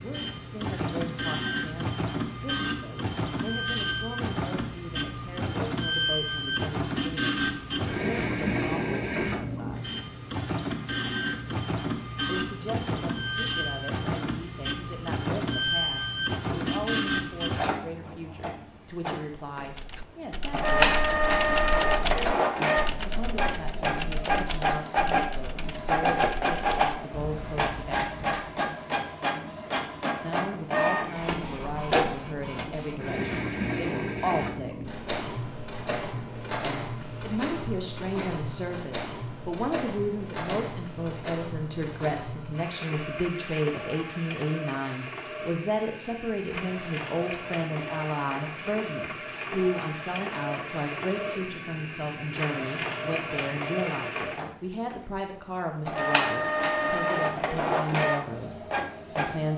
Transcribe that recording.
Winds sting like blows across the channel. This boat, there had been a storm in the North Sea that had carried away some of the boats on the dreaded steamer. The surf looked awful and tough inside. It was suggested that the secret of it might be that he did not live in the past. He was always looking forward to a greater future, to which he replied, "Yes, that's it." The boat was cut when he was working out at Mexico and observed the Gold Coast tobacco. Sounds of all kinds of varieties were heard in every direction. They were all sick. It might appear strange on the surface, but one of the reasons that most influenced Edison to regrets in connection with the big trade of 1889 was that it separated him from his old friend and ally, Bergman, who, on selling out, saw a great future for himself in Germany, went there and realized it. We had the private car of Mr. Roberts, president of the Pennsylvania Railroad. Some plans